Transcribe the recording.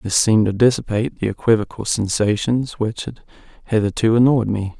This seemed to dissipate the equivocal sensations which had hitherto annoyed me.